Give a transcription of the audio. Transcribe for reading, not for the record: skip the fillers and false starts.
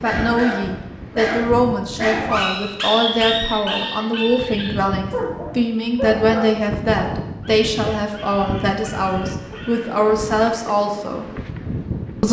But know ye that the Romans shall fall with all their power on the wolfing dwelling, deeming that when they have that, they shall have all that is ours, with ourselves also.